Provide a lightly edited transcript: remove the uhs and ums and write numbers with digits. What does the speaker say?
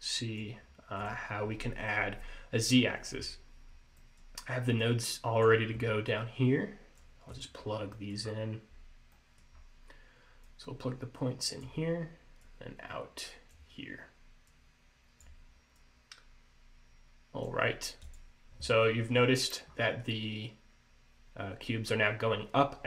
see how we can add a z-axis. I have the nodes all ready to go down here. I'll just plug these in. So we'll plug the points in here and out here. All right. So you've noticed that the cubes are now going up